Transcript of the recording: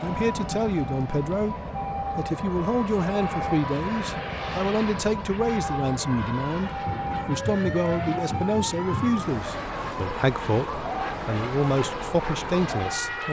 I am here to tell you, Don Pedro, that if you will hold your hand for 3 days, I will undertake to raise the ransom you demand, which Don Miguel de Espinosa refuses." With hag thought and the almost foppish daintiness